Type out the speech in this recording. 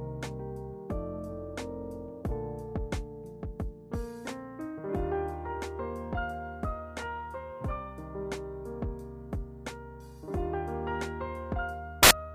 (no speech)